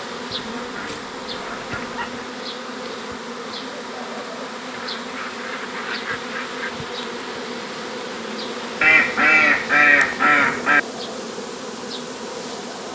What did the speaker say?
(no speech)